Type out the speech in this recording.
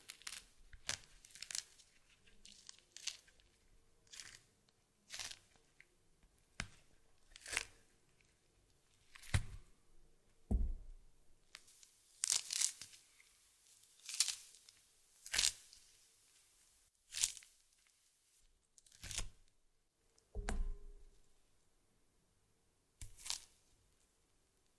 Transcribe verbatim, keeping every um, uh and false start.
(no speech)